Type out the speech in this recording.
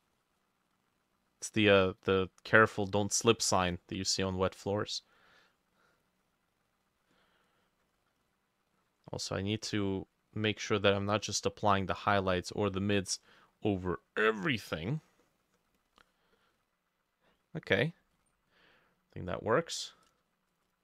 It's the careful, don't slip sign that you see on wet floors. Also, I need to make sure that I'm not just applying the highlights or the mids over everything. Okay. I think that works.